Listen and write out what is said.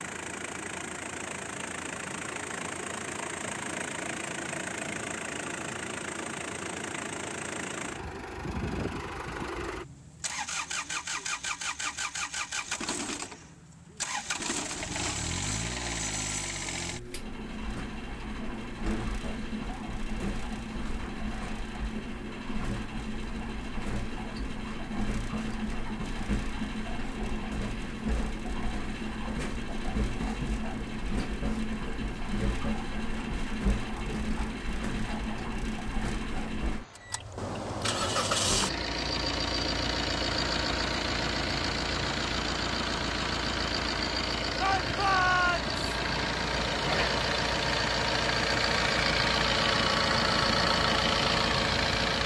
(no speech)